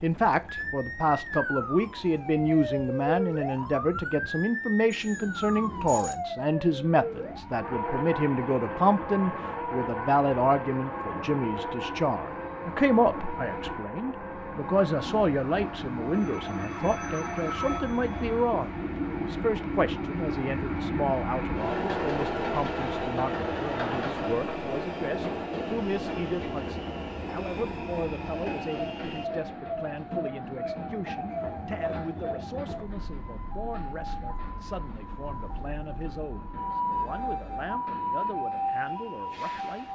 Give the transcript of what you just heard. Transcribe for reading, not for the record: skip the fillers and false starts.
In fact, for the past couple of weeks he had been using the man in an endeavor to get some information concerning Torrance and his methods that would permit him to go to Compton with a valid argument for Jimmy's discharge. "I came up," I explained, "because I saw your lights in the windows, and I thought that something might be wrong." His first question as he entered the small outer office where Mr. Compton's stenographer and his work was addressed to Miss Edith Hudson. However, before the fellow was able to put his desperate plan fully into execution, Tad, with the resourcefulness of a born wrestler, suddenly formed a plan of his own. The one with a lamp and the other with a candle or rushlight.